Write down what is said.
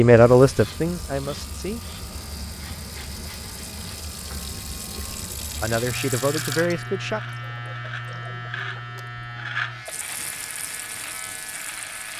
He made out a list of things I must see. Another sheet devoted to various good shots.